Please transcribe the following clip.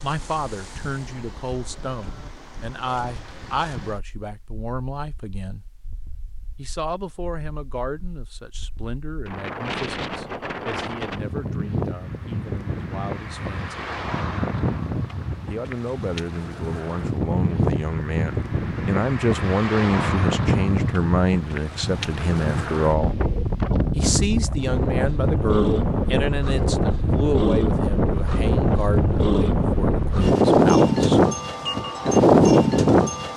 My father turned you to cold stone, and I have brought you back to warm life again." He saw before him a garden of such splendor and magnificence as he had never dreamed of, even in his wildest fancy. He ought to know better than to go to lunch alone with a young man, and I'm just wondering if she has changed her mind and accepted him after all. He seized the young man by the girdle, and in an instant flew away with him to a hanging garden that lay before the queen's palace.